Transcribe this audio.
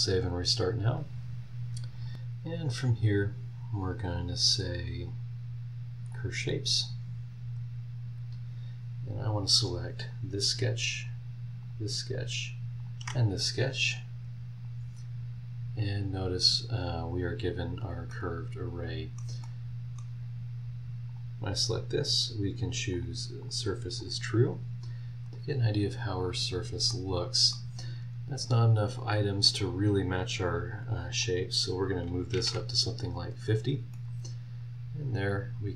Save and restart now. And from here, we're going to say curve shapes. And I want to select this sketch, and this sketch. And notice we are given our curved array. When I select this, we can choose surface is true to get an idea of how our surface looks. That's not enough items to really match our shapes, so we're going to move this up to something like 50. And there we